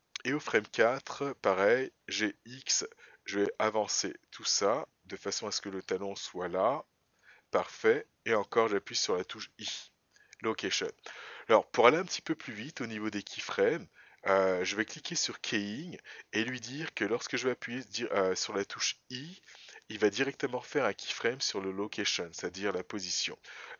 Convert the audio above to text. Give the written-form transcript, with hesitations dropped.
Et au frame 4, pareil, j'ai X, je vais avancer tout ça de façon à ce que le talon soit là. Parfait. Et encore, j'appuie sur la touche I. Location. Alors, pour aller un petit peu plus vite au niveau des keyframes, je vais cliquer sur Keying et lui dire que lorsque je vais appuyer sur la touche I, il va directement faire un keyframe sur le location, c'est-à-dire la position.